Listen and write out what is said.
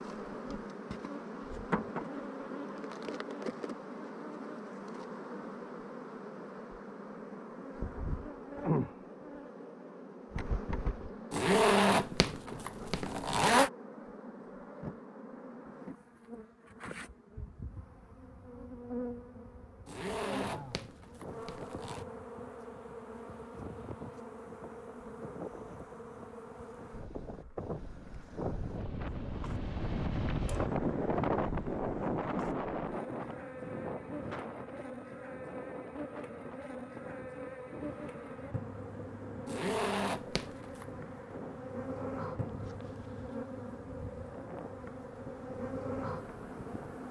(no speech)